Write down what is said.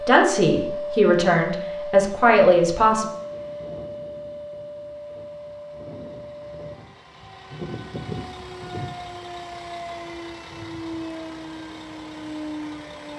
"Does he?" he returned, as quietly as possible.